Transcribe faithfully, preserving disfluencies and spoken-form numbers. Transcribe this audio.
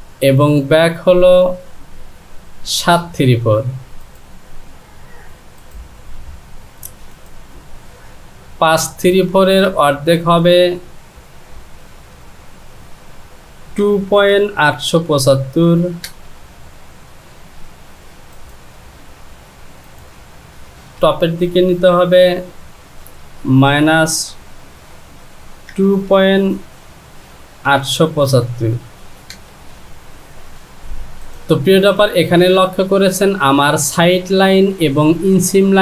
এবং ব্যাক হলো সাত থ্রি ফোর। পাঁচ থ্রি ফোরের অর্ধেক হবে টু পয়েন্ট আটশো পঁচাত্তর, টপের দিকে নিতে হবে মাইনাস টু পয়েন্ট আটশো পঁচাত্তর। তো প্রিয় টপার, এখানে লক্ষ্য করেছেন আমার সাইড লাইন এবং ইনসিম লাইন